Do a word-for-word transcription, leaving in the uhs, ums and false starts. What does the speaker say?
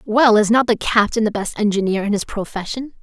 Well, is not the captain the best engineer in his profession?